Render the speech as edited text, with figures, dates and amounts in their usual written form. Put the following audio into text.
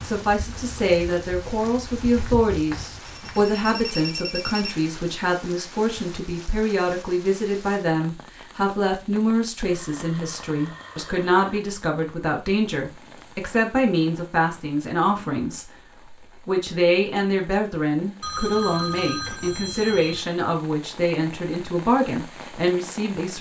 Suffice it to say that their quarrels with the authorities, or the inhabitants of the countries which had the misfortune to be periodically visited by them, have left numerous traces in history. Could not be discovered without danger, except by means of fastings and offerings, which they and their brethren could alone make, in consideration of which they entered into a bargain, and received a